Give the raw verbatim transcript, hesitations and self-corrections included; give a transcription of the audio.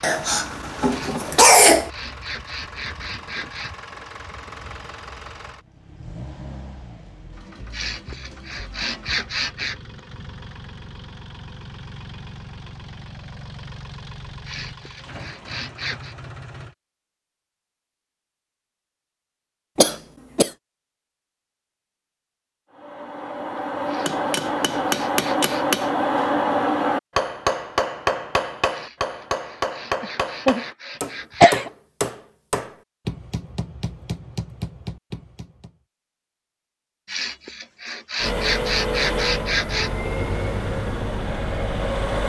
(no speech)